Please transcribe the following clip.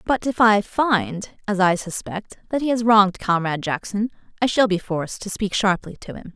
But if I find, as I suspect, that he has wronged Comrade Jackson, I shall be forced to speak sharply to him.